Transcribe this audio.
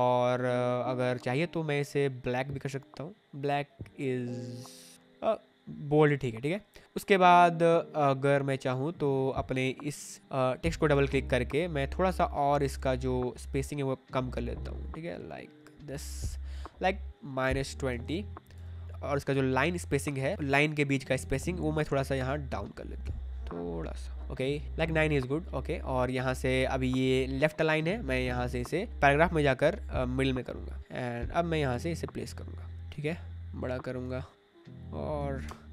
और अगर चाहिए तो मैं इसे ब्लैक भी कर सकता हूँ। ब्लैक इज़ बोल्ड, ठीक है। उसके बाद अगर मैं चाहूँ तो अपने इस टेक्स्ट को डबल क्लिक करके मैं थोड़ा सा और इसका जो स्पेसिंग है वो कम कर लेता हूँ, ठीक है, लाइक दिस, लाइक -20। और इसका जो लाइन स्पेसिंग है, लाइन के बीच का स्पेसिंग, वो मैं थोड़ा सा यहाँ डाउन कर लेता हूँ थोड़ा सा, okay, like 9 is good, okay. और यहाँ से अभी ये लेफ्ट लाइन है, मैं यहाँ से इसे पैराग्राफ में जाकर मिडिल में करूँगा एंड अब मैं यहाँ से इसे प्लेस करूँगा, ठीक है, बड़ा करूँगा और